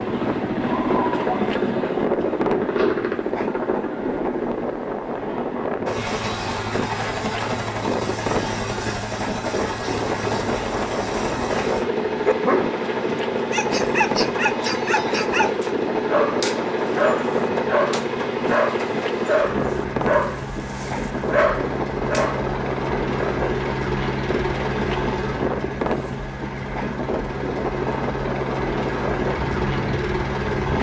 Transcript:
(no speech)